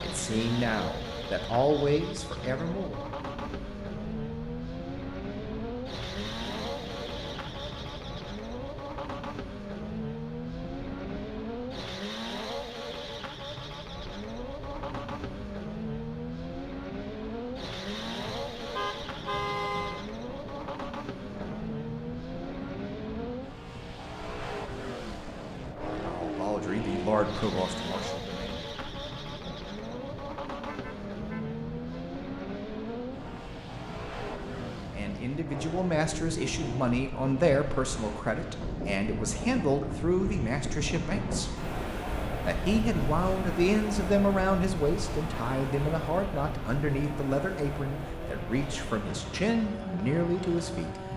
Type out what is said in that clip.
and seeing now that always forevermore. Baldry, the Lord Provost Marshal domain. And individual masters issued money on their personal credit, and it was handled through the mastership banks. That he had wound the ends of them around his waist and tied them in a hard knot underneath the leather apron that reached from his chin nearly to his feet.